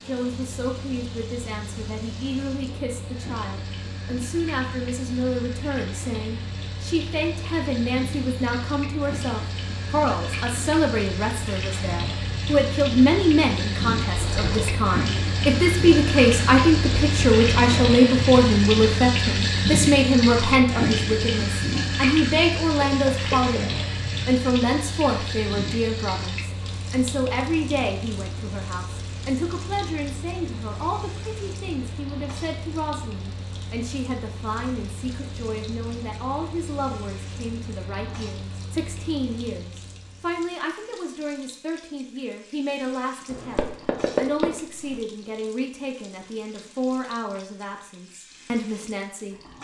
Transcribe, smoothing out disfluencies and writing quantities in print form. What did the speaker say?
Jones was so pleased with this answer that he eagerly kissed the child, and soon after Mrs. Miller returned, saying, she thanked heaven Nancy was now come to herself. Quarles, a celebrated wrestler, was there, who had killed many men in contests of this kind. If this be the case, I think the picture which I shall lay before him will affect him. This made him repent of his wickedness, and he begged Orlando's pardon, and from thenceforth they were dear brothers. And so every day he went to her house, and took a pleasure in saying to her all the pretty things he would have said to Rosalind, and she had the fine and secret joy of knowing that all his love words came to the right ears. 16 years. Finally, I think it was during his 13th year, he made a last attempt, and only succeeded in getting retaken at the end of 4 hours of absence. And Miss Nancy,